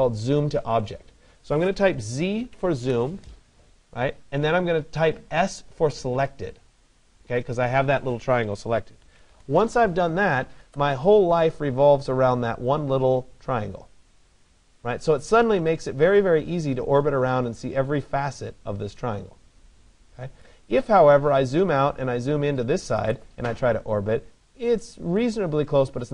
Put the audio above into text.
called zoom to object. So I'm going to type Z for zoom, right? And then I'm going to type S for selected, okay? Because I have that little triangle selected. Once I've done that, my whole life revolves around that one little triangle, right? So it suddenly makes it very, very easy to orbit around and see every facet of this triangle. Okay? If, however, I zoom out and I zoom into this side and I try to orbit, it's reasonably close, but it's